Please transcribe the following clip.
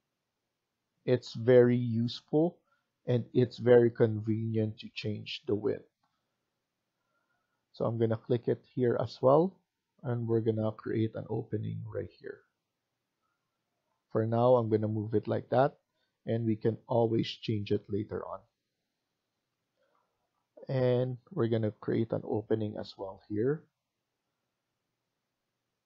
It's very useful and it's very convenient to change the width. So I'm gonna click it here as well, and we're gonna create an opening right here. For now, I'm gonna move it like that, and we can always change it later on. And we're gonna create an opening as well here.